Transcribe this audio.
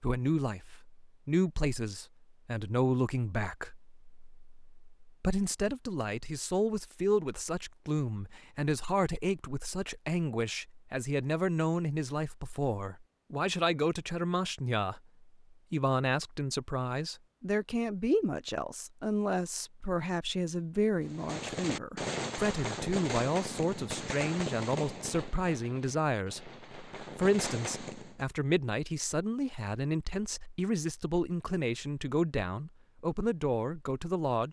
to a new life, new places, and no looking back. But instead of delight, his soul was filled with such gloom, and his heart ached with such anguish as he had never known in his life before. "Why should I go to Chermashnya?" Ivan asked in surprise. "There can't be much else, unless perhaps she has a very large finger." Fretted, too, by all sorts of strange and almost surprising desires. For instance, after midnight he suddenly had an intense, irresistible inclination to go down, open the door, go to the lodge,